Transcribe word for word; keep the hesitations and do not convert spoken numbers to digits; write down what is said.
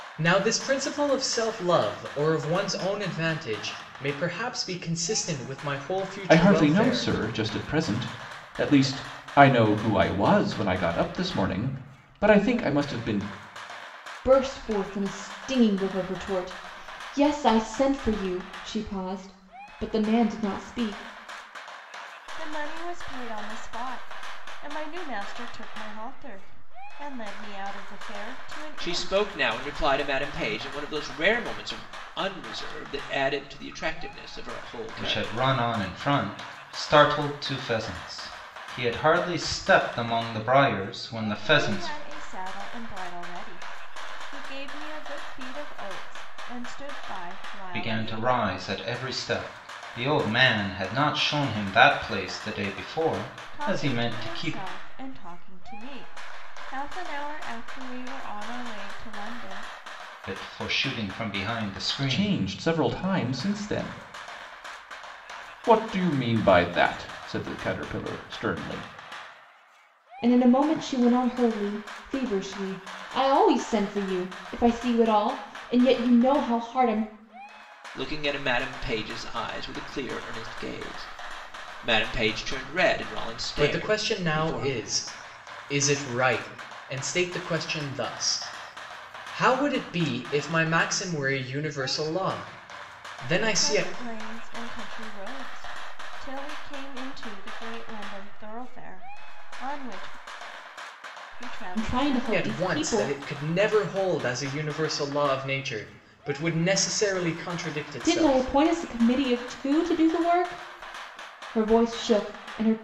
Now this principle of self-love, or of one's own advantage, may perhaps be consistent with my whole future welfare. I hardly know, sir, just at present. At least, I know who I was when I got up this morning, but I think I must have been... Burst forth in a stinging whip of retort. Yes, I sent for you, she paused, but the man did not speak. The money was paid on the spot, and my new master took my halter and led me out of the fair to an... She spoke now in reply to Madame Page in one of those rare moments of unreserve that added to the attractiveness of her whole character. Which had run on in front, startled two pheasants. He had hardly stepped among the briars when the pheasants... He had a saddle and bridle ready. He gave me a good feed of oats and stood by while... began to rise at every step. The old man had not shown him that place the day before, as he meant to keep... and talking to me. Half an hour after we were on our way to London. It for shooting from behind the screen. Changed several times since then. What do you mean by that? Said the caterpillar sternly. And in a moment she went on hurriedly, feverishly. I always send for you, if I see you at all, and yet you know how hard I'm... Looking at Madame Page's eyes with a clear, earnest gaze. Madame Page turned red and Rollins stared. But the question now is, is it right? And state the question thus. How would it be if my maxim were a universal law? Then I see a... lanes and country roads, till we came into the great London thoroughfare, on which we traveled. I'm trying to hold at once people. That it could never hold as a universal law of nature, but would necessarily contradict itself. Didn't I appoint us a committee of two to do the work? Her voice shook, and her